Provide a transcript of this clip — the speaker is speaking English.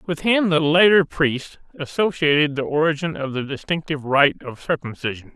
With him, the later priests associated the origin of the distinctive rite of circumcision.